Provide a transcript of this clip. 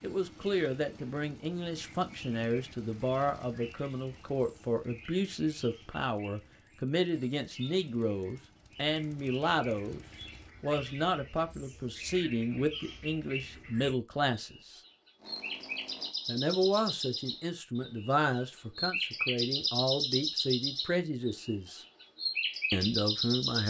It was clear that to bring English functionaries to the bar of a criminal court for abuses of power committed against negroes and mulattoes was not a popular proceeding with the English middle classes. There never was such an instrument devised for consecrating all deep-seated prejudices, and of whom I